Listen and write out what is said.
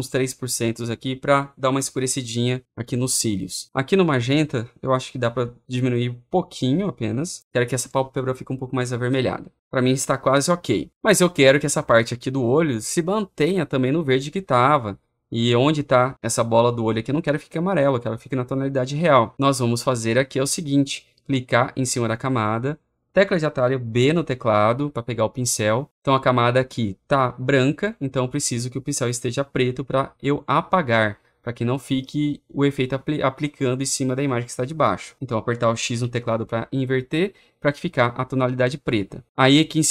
uns 3% aqui para dar uma escurecidinha aqui nos cílios. Aqui no magenta, eu acho que dá para diminuir um pouquinho apenas. Quero que essa pálpebra fique um pouco mais avermelhada. Para mim está quase ok. Mas eu quero que essa parte aqui do olho se mantenha também no verde que estava. E onde está essa bola do olho aqui, eu não quero que fique amarelo, eu quero que fique na tonalidade real. Nós vamos fazer aqui é o seguinte, clicar em cima da camada, tecla de atalho B no teclado para pegar o pincel. Então a camada aqui está branca, então eu preciso que o pincel esteja preto para eu apagar, para que não fique o efeito aplicando em cima da imagem que está de baixo. Então apertar o X no teclado para inverter, para que ficar a tonalidade preta. Aí aqui em